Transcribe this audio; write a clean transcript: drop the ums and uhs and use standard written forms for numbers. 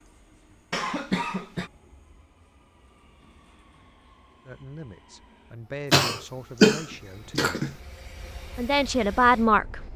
Certain limits and bears some sort of ratio to it. And then she had a bad mark.